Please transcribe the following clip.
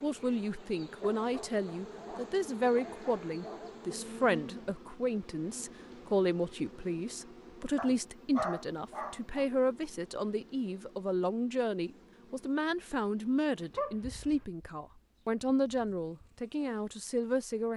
What will you think when I tell you that this very Quadling, this friend, acquaintance, call him what you please, but at least intimate enough to pay her a visit on the eve of a long journey, was the man found murdered in the sleeping car? Went on the General, taking out a silver cigarette